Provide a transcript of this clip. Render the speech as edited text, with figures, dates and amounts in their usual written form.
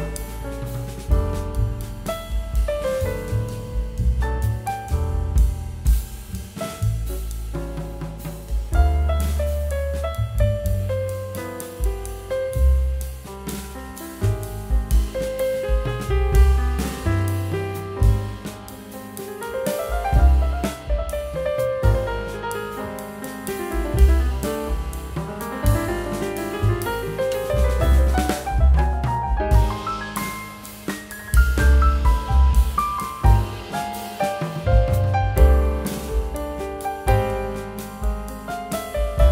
(no speech)